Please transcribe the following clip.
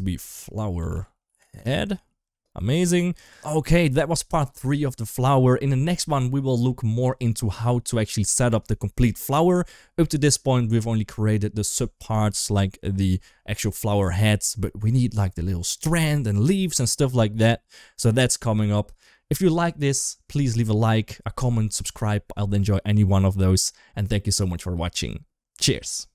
be flower head. Amazing. Okay, that was part 3 of the flower. In the next one, we will look more into how to actually set up the complete flower. Up to this point, we've only created the subparts like the actual flower heads, but we need like the little strand and leaves and stuff like that. So that's coming up. If you like this, please leave a like, a comment, subscribe. I'll enjoy any one of those. And thank you so much for watching. Cheers.